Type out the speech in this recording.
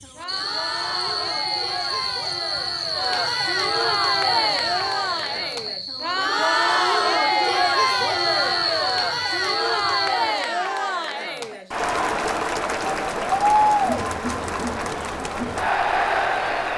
(no speech)